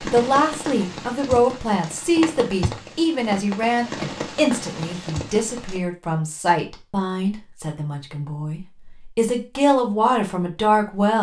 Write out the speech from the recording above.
The last leaf of the row of plants seized the beast even as he ran, and instantly he disappeared from sight. "Mine," said the Munchkin boy, "is a gill of water from a dark well.